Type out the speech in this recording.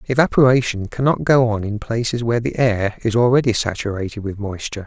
Evaporation cannot go on in places where the air is already saturated with moisture.